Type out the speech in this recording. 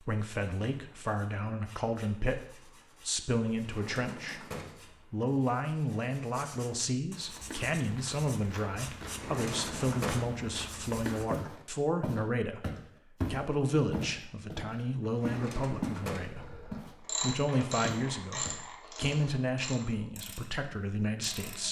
Ring-fed lake far down in a cauldron pit, spilling into a trench. Low-lying, landlocked little seas, canyons, some of them dry, others filled with tumultuous flowing water. 4. Nareda, capital village of the tiny lowland republic of Nareda, which only 5 years ago came into national being as a protectorate of the United States.